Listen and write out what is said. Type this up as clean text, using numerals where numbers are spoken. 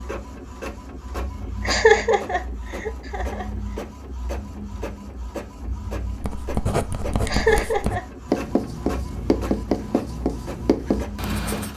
(no speech)